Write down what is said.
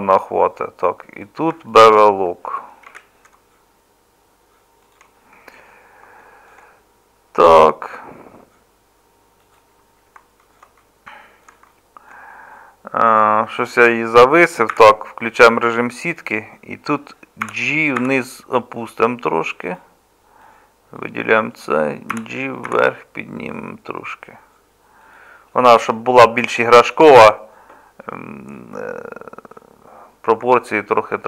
вона хватить. Так, і тут бере лок. Так. Щось я її зависив. Так, включаємо режим сітки. І тут G вниз опустимо трошки. Виділяємо це. G вверх піднімемо трошки. Вона, щоб була більш іграшкова, пропорції трохи